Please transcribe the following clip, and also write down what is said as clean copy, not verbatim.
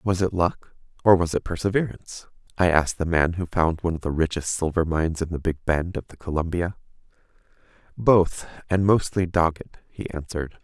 Was it luck, or was it perseverance? I asked the man who found one of the richest silver mines in the Big Bend of the Columbia. Both, and mostly dogged, he answered.